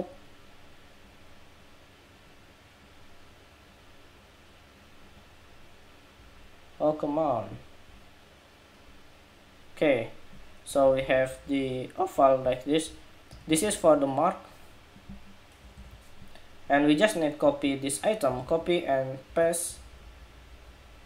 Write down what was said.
Oh, come on. Okay, so we have the oval like this. This is for the mark, and we just need copy this item, copy and paste